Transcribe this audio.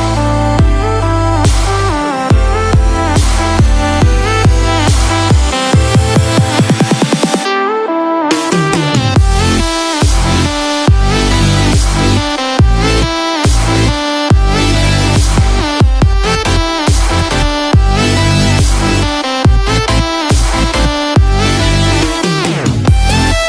(no speech)